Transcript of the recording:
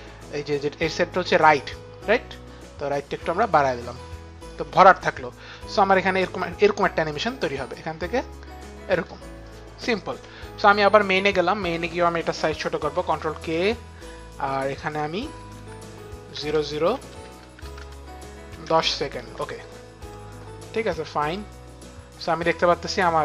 এই যে এর সেন্টার হচ্ছে রাইট, তো রাইটটা একটু আমরা বাড়ায় দিলাম, তো ভরাট থাকলো। সো আমার এখানে এরকম একটা অ্যানিমেশন তৈরি হবে, এখান থেকে এরকম সিম্পল। সো আমি আবার মেইনে গেলাম, মেইনে গিয়ে আমি এটা সাইজ ছোট করব, কন্ট্রোল কে, আর এখানে আমি 00 10 সেকেন্ড, ওকে ঠিক আছে ফাইন। সো আমি দেখতে পাচ্ছি আমার